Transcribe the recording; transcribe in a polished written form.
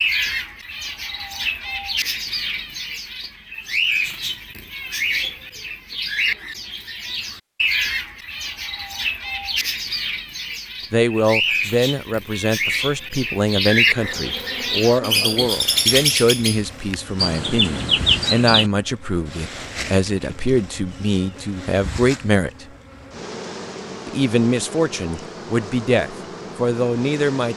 They will then represent the first peopling of any country, or of the world. He then showed me his piece for my opinion, and I much approved it, as it appeared to me to have great merit. Even misfortune would be death, for though neither might